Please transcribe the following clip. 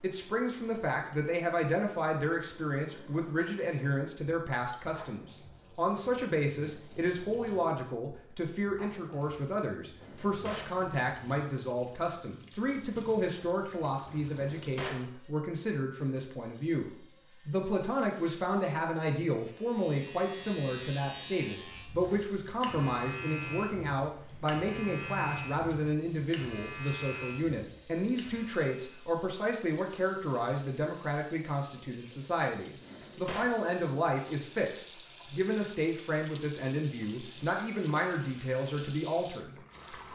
It springs from the fact that they have identified their experience with rigid adherence to their past customs. On such a basis, it is wholly logical to fear intercourse with others, for such contact might dissolve custom. 3 typical historic philosophies of education were considered from this point of view. The Platonic was found to have an ideal formally quite similar to that stated, but which was compromised in its working out by making a class rather than an individual the social unit. And these 2 traits are precisely what characterize the democratically constituted society. The final end of life is fixed. Given a state framed with this end in view, not even minor details are to be altered.